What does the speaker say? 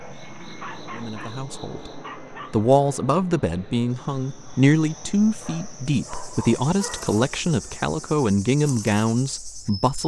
women of the household. The walls above the bed being hung nearly 2 feet deep with the oddest collection of calico and gingham gowns, bustle